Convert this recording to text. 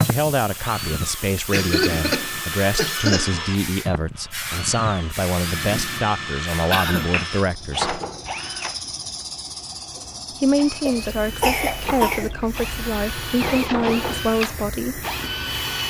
She held out a copy of a space radiogram addressed to Mrs. D.E. Everts and signed by one of the best doctors on the lobby board of directors. He maintained that our excessive care for the comforts of life weakens mind as well as body.